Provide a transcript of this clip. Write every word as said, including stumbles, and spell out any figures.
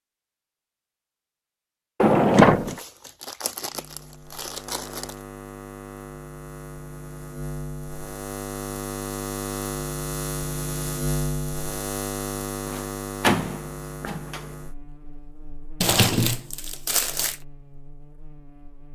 (no speech)